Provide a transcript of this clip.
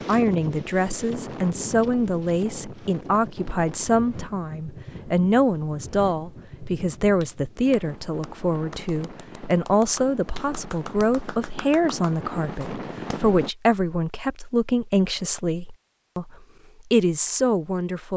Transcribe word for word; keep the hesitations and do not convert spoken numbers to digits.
Ironing the dresses and sewing the lace in occupied some time, and no one was dull, because there was the theatre to look forward to, and also the possible growth of hairs on the carpet, for which everyone kept looking anxiously. "It is so wonderful!"